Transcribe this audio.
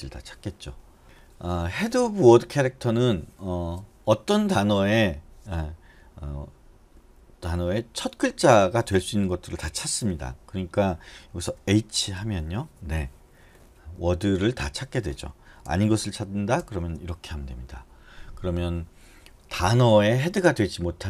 다 찾겠죠. 헤드 오브 워드 캐릭터는 어떤 단어의 첫 글자가 될 수 있는 것들을 다 찾습니다. 그러니까 여기서 H 하면요, 네, 워드를 다 찾게 되죠. 아닌 것을 찾는다 그러면 이렇게 하면 됩니다. 그러면 단어의 헤드가 되지 못한